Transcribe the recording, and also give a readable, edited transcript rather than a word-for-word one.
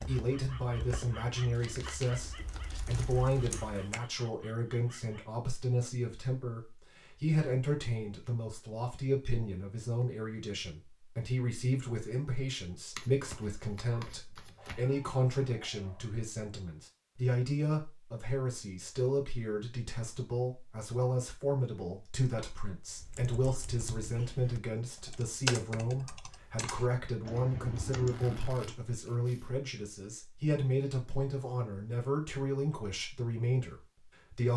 elated by this imaginary success, and blinded by a natural arrogance and obstinacy of temper, he had entertained the most lofty opinion of his own erudition, and he received with impatience, mixed with contempt, any contradiction to his sentiments. The idea of heresy still appeared detestable as well as formidable to that prince, and whilst his resentment against the See of Rome had corrected one considerable part of his early prejudices, he had made it a point of honor never to relinquish the remainder.